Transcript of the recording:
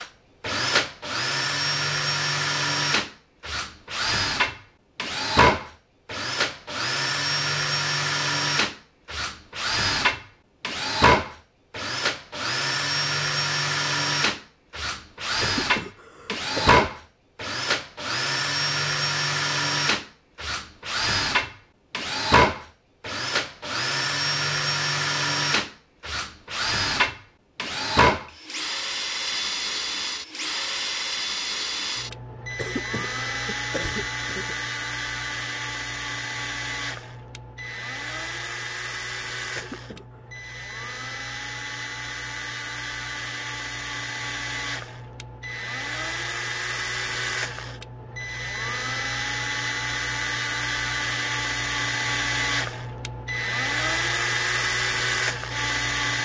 (no speech)